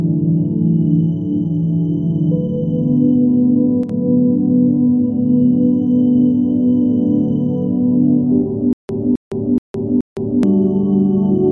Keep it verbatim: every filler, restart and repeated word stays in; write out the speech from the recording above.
(no speech)